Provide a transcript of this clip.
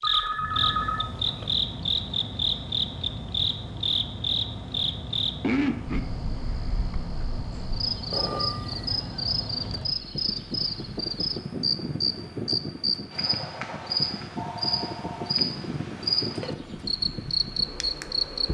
(no speech)